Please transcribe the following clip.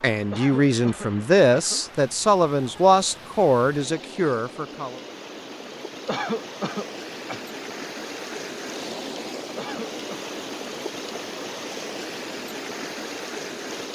And you reason from this that Sullivan's lost chord is a cure for cholera.